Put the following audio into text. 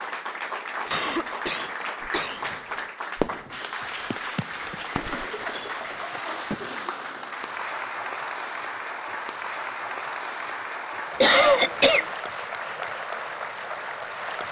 (no speech)